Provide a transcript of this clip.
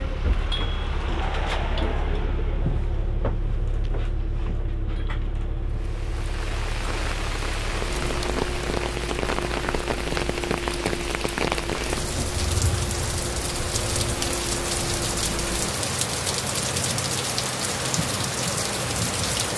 (no speech)